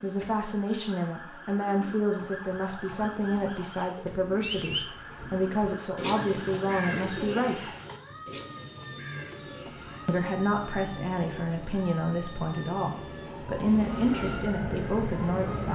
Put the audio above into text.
There's a fascination in it. A man feels as if there must be something in it besides the perversity, and because it's so obviously wrong, it must be right. Had not pressed Annie for an opinion on this point at all, but in their interest in it, they both ignored the fact.